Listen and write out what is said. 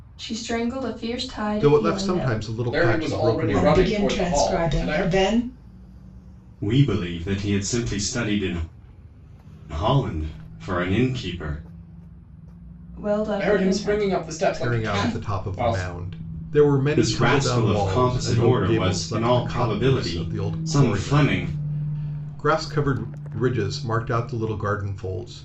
She strangled a fierce tide. Though it left sometimes a little patch of broken rock. Begin transcribing. And then? We believe that he had simply studied in Holland for an innkeeper. Well done. I heard him springing up the steps like out at the top of the mound. There were many this rascal of composite order was, in all probability, some Fleming. Grass-covered ridges marked out the little garden folds.